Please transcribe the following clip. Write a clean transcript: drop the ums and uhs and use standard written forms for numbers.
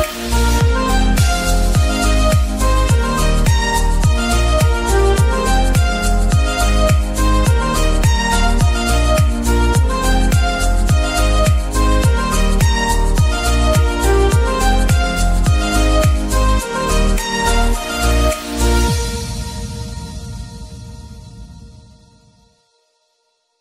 (no speech)